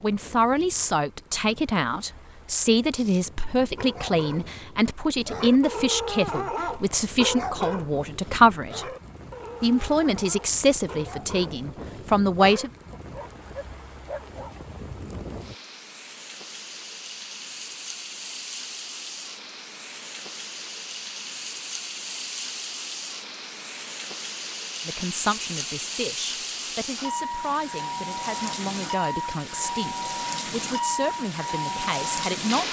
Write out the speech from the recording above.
When thoroughly soaked, take it out, see that it is perfectly clean, and put it in the fish kettle with sufficient cold water to cover it. The employment is excessively fatiguing, from the weight of the consumption of this fish, that it is surprising that it has not long ago become extinct, which would certainly have been the case had it not